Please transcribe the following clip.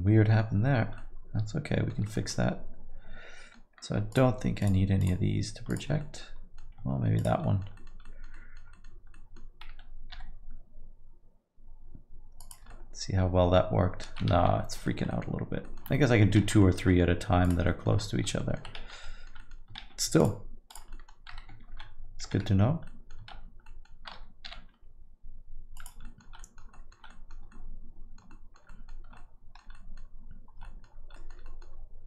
Weird happened there. That's okay, we can fix that. So I don't think I need any of these to project. Well, maybe that one. Let's see how well that worked. Nah, it's freaking out a little bit. I guess I can do 2 or 3 at a time that are close to each other. Still, it's good to know.